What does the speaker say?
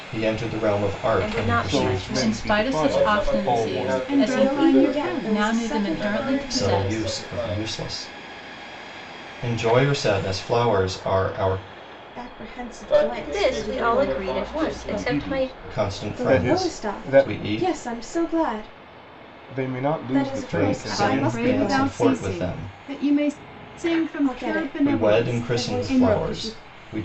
He entered the realm of art and would not be in spite of such obstinacy, as he now knew them inherently to possess. Subtle use of the useless. In joy or sadness, flowers are our This we all agreed at once, except my constant friends. That we eat. Yes, I'm so glad. They may not lose the faith. I must be without ceasing, that you may sing from pure benevolence. We wed and christen flowers.